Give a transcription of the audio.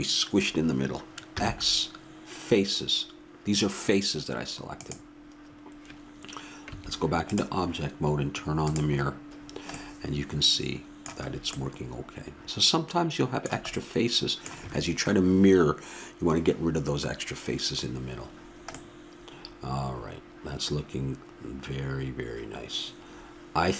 squished in the middle. X, faces. These are faces that I selected. Let's go back into object mode and turn on the mirror, and you can see that it's working okay. So sometimes you'll have extra faces. As you try to mirror, you want to get rid of those extra faces in the middle. All right, that's looking very, very nice. I